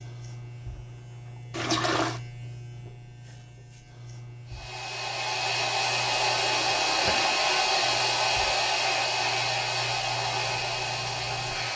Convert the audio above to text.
(no speech)